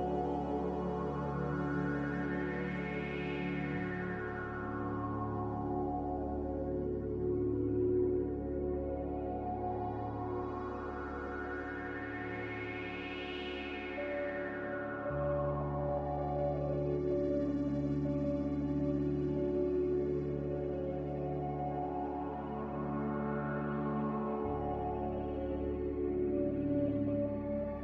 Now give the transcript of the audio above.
(no speech)